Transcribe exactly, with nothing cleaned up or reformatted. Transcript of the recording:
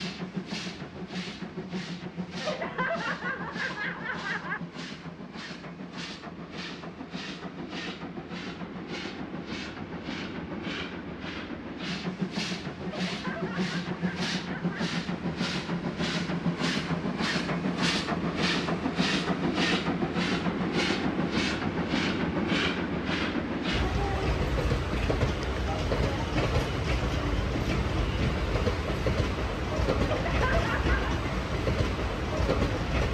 (no speech)